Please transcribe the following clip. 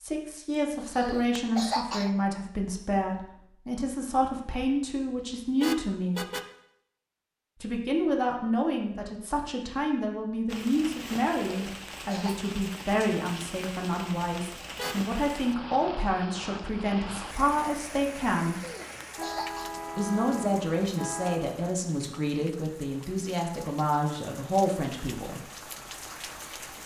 6 years of separation and suffering might have been spared. It is a sort of pain too which is new to me. To begin without knowing that at such a time there will be the means of marrying, I hold to be very unsafe and unwise, and what I think all parents should prevent as far as they can. It is no exaggeration to say that Edison was greeted with the enthusiastic homage of the whole French people.